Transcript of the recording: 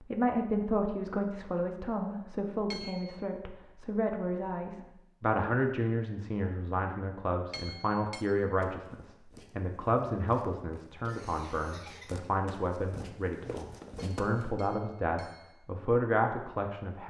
It might have been thought he was going to swallow his tongue, so full became his throat, so red were his eyes. About 100 juniors and seniors resigned from their clubs in a final fury of righteousness, and the clubs in helplessness turned upon Byrne the finest weapon, ridicule, and Byrne pulled out of his desk a photographic collection of